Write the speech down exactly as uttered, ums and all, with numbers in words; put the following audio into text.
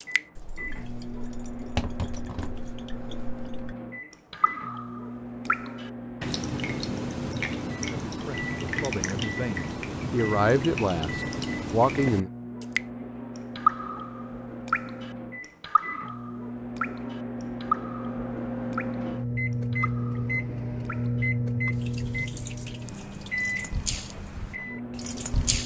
He arrived at last, walking in